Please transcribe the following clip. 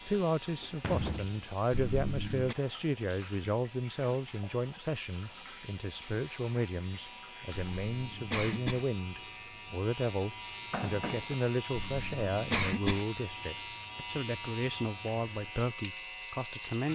Two artists of Boston, tired of the atmosphere of their studios, resolved themselves in joint session into spiritual mediums as a means of raising the wind, or the devil, and of getting a little fresh air in a rural district. Such a declaration of war by Turkey caused a tremendous